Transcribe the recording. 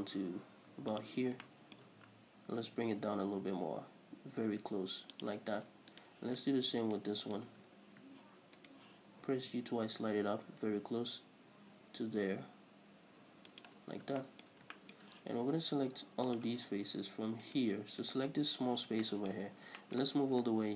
to about here. Let's bring it down a little bit more, very close, like that. And let's do the same with this one. Press G twice, slide it up very close to there, like that. And we're going to select all of these faces from here. So select this small space over here, and let's move all the way